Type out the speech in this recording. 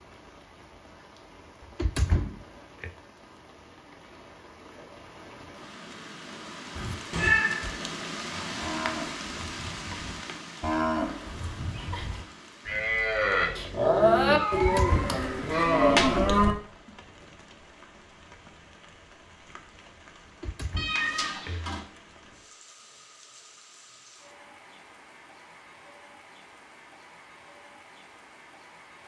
(no speech)